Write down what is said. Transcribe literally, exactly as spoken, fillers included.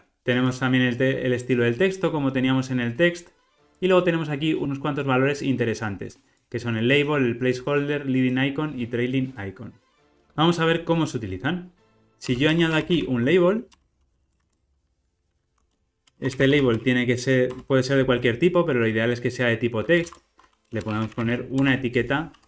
Tenemos también el, el estilo del texto, como teníamos en el text. Y luego tenemos aquí unos cuantos valores interesantes, que son el label, el placeholder, leading icon y trailing icon. Vamos a ver cómo se utilizan. Si yo añado aquí un label, este label tiene que ser, puede ser de cualquier tipo, pero lo ideal es que sea de tipo text. Le podemos poner una etiqueta